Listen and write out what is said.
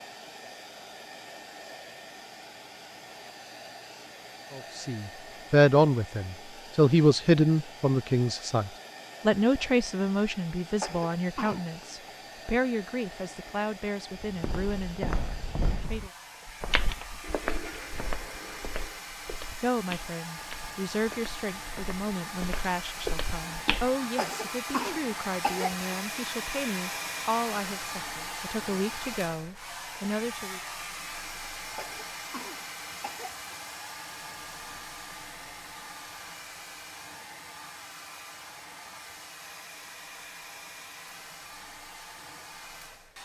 of sea fared on with him till he was hidden from the king's sight. Let no trace of emotion be visible on your countenance. Bear your grief as the cloud bears within it ruin and death. Fatal. Go, my friend. Reserve your strength for the moment when the crash shall come. Oh, yes, if it be true, cried the young man, he shall pay me all I have suffered. It took a week to go, another to reach.